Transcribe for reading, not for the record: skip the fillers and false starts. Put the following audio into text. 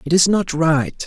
It is not right.